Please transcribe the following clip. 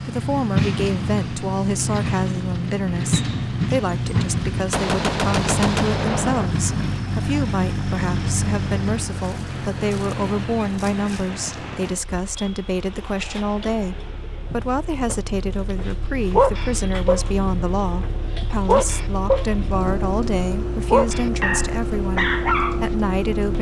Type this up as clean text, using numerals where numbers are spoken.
To the former he gave vent to all his sarcasm and bitterness. They liked it just because they wouldn't condescend to it themselves. A few might, perhaps, have been merciful, but they were overborne by numbers. They discussed and debated the question all day. But while they hesitated over the reprieve, the prisoner was beyond the law. The palace, locked and barred all day, refused entrance to everyone. At night it opened